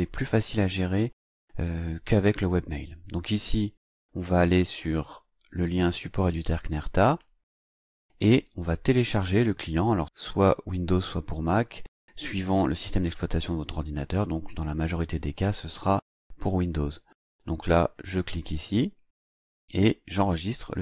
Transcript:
plus facile à gérer qu'avec le webmail. Donc ici, on va aller sur le lien support éditeur Knerta et on va télécharger le client, alors soit Windows soit pour Mac, suivant le système d'exploitation de votre ordinateur. Donc dans la majorité des cas, ce sera pour Windows. Donc là, je clique ici et j'enregistre le